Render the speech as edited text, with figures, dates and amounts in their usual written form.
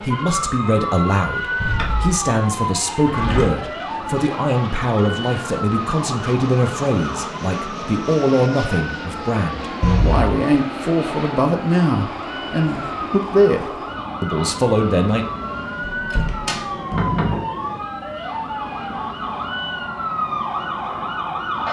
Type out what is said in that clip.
He must be read aloud. He stands for the spoken word, for the iron power of life that may be concentrated in a phrase, like the all or nothing of Brand. Why, we ain't 4 foot above it now. And look there. The Bulls followed their night.